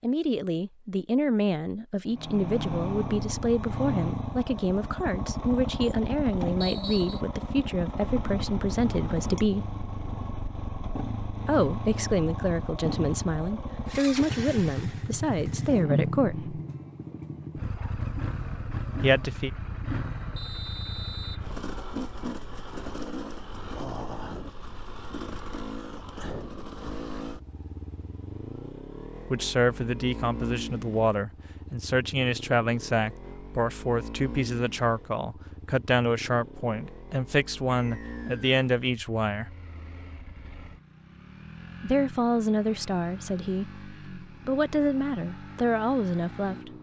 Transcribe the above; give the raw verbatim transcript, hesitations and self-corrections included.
Immediately, the inner man of each individual would be displayed before him, like a game of cards, in which he unerringly might read what the future of every person presented was to be. "Oh," exclaimed the clerical gentleman, smiling, "there is much wit in them. Besides, they are read at court." He had defeat. Which served for the decomposition of the water, and searching in his traveling sack, brought forth two pieces of charcoal, cut down to a sharp point, and fixed one at the end of each wire. "There falls another star," said he. "But what does it matter? There are always enough left.